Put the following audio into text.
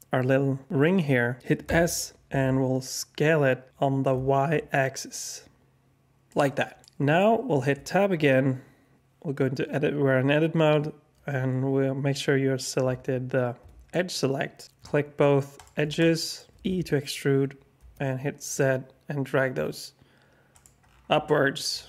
our little ring here, hit S and we'll scale it on the Y-axis, like that. Now we'll hit Tab again, we'll go into edit, we're in edit mode, and we'll make sure you're selected the edge select. Click both edges, E to extrude, and hit Z and drag those upwards.